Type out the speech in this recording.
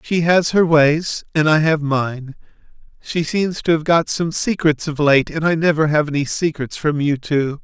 She has her ways, and I have mine. She seems to have got some secrets of late, and I never have any secrets from you two.